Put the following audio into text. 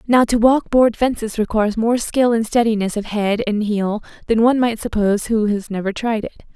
Now, to walk board fences requires more skill and steadiness of head and heel than one might suppose who has never tried it.